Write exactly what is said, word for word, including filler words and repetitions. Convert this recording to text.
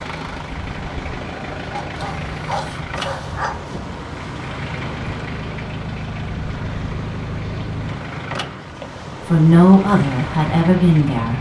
For no other had ever been there